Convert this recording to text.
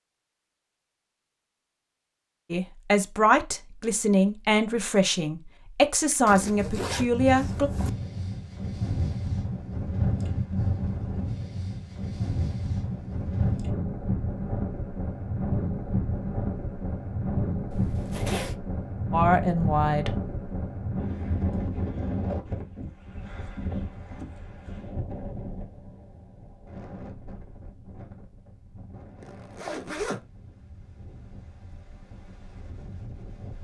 as bright, glistening and refreshing, exercising a peculiar far and wide.